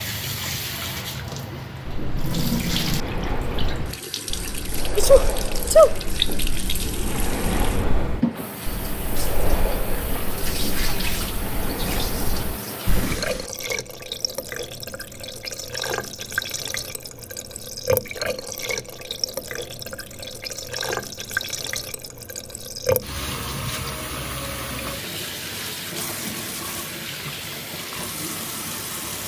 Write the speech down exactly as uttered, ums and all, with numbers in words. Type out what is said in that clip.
Achoo! Achoo!